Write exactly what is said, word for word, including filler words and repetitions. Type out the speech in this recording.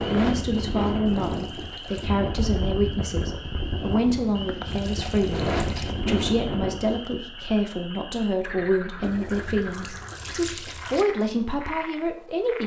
Learns to his father and mother their characters and their weaknesses, and went along with a careless freedom, which was yet most delicately careful not to hurt or wound any of their feelings. Just avoid letting papa hear anything